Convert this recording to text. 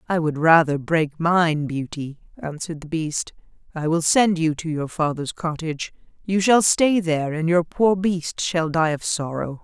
"I would rather break mine, Beauty," answered the beast. "I will send you to your father's cottage. You shall stay there, and your poor beast shall die of sorrow."